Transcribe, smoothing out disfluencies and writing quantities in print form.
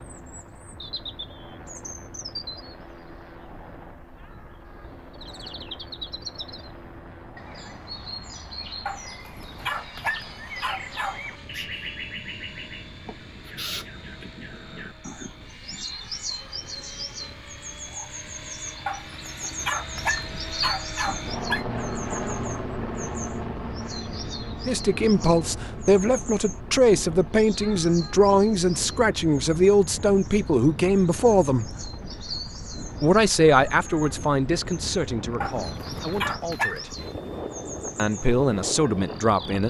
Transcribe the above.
Mystic impulse, they have left not a trace of the paintings and drawings and scratchings of the old stone people who came before them. What I say I afterwards find disconcerting to recall. I want to alter it. And pill and a soda mint drop in it.